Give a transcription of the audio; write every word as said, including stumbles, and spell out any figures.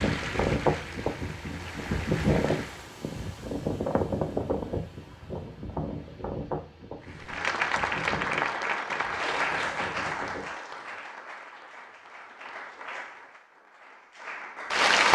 (no speech)